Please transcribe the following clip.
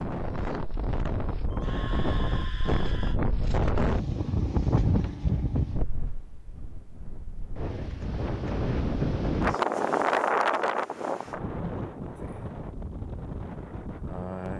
(no speech)